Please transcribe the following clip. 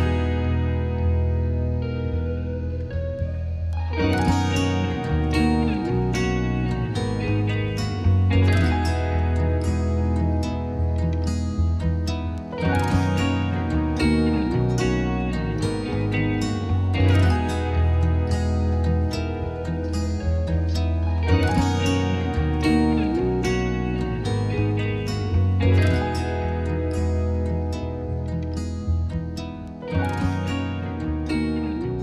(no speech)